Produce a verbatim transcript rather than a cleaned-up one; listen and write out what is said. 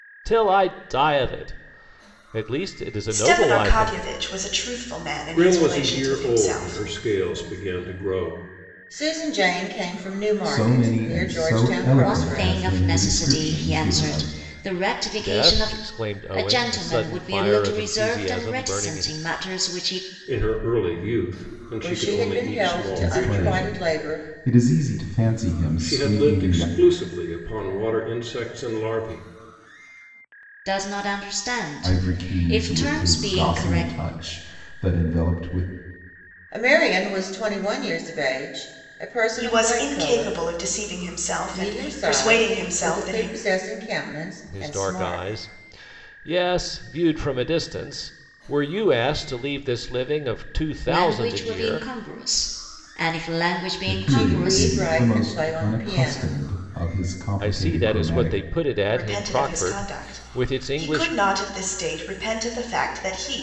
till I die of it. At least it is a noble life. Stepan Arkadyevitch was a truthful man in his relation to himself. Her scales began to grow. Susan Jane came from Newmarket, so many near Georgetown. So one thing of necessity, he answered. The rectification yes, of exclaimed Owen, a gentleman would be a little reserved and reticent in matters which he... In her early youth, when she, she could only eat small unprovided labor, it is easy to fancy him. She had lived exclusively upon water insects and larvae. Does not understand. If terms be incorrect, touch that enveloped with. Marion was twenty-one years of age. A person he was incapable color, of deceiving himself and persuading himself that he possessing countenance his and dark smart. Eyes. Yes, viewed from a distance. Were you asked to leave this living of two thousand a year? Language will be incongruous, and if language be incongruous, right and play on the piano. I see that is what they put it at in Crockford, with its English. He could not at this date repent of the fact that he